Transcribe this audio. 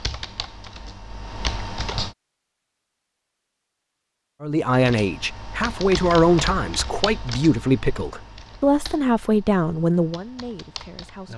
Early Iron Age, halfway to our own times, quite beautifully pickled. Less than halfway down when the one maid of Terra's household